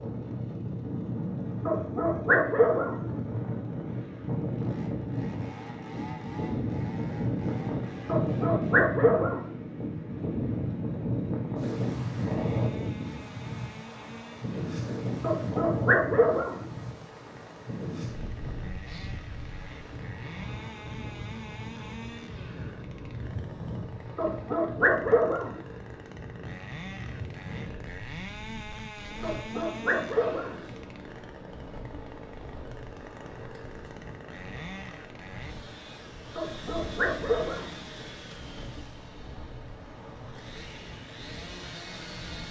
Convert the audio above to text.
(no speech)